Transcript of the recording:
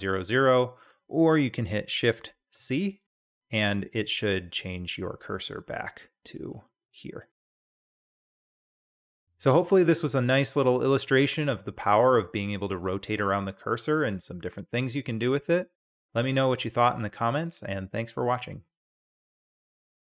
00, or you can hit Shift-C and it should change your cursor back to here. So hopefully this was a nice little illustration of the power of being able to rotate around the cursor and some different things you can do with it. Let me know what you thought in the comments, and thanks for watching.